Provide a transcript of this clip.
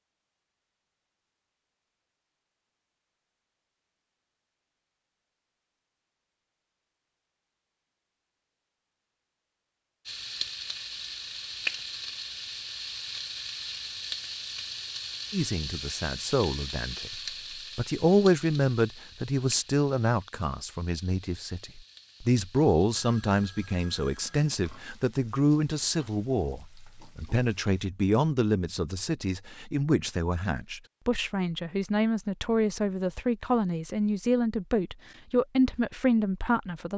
Pleasing to the sad soul of Dante, but he always remembered that he was still an outcast from his native city. These brawls sometimes became so extensive that they grew into civil war and penetrated beyond the limits of the cities in which they were hatched. Bushranger, whose name is notorious over the 3 colonies and New Zealand to boot, your intimate friend and partner for the